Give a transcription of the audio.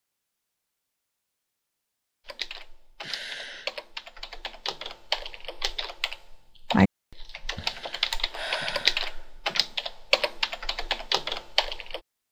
(no speech)